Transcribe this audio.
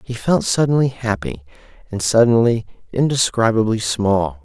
He felt suddenly happy and suddenly indescribably small.